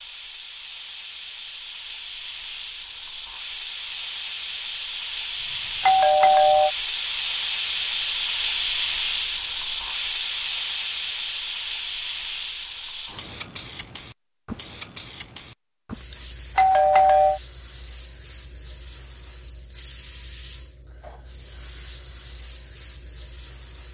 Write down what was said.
(no speech)